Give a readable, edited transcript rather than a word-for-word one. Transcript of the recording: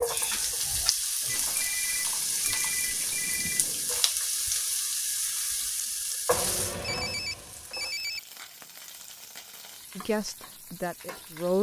Guessed that it rose.